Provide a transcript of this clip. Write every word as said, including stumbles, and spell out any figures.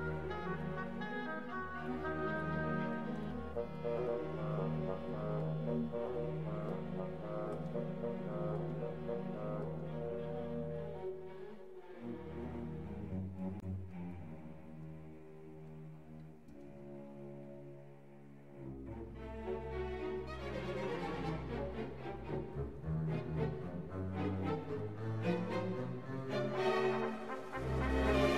(no speech)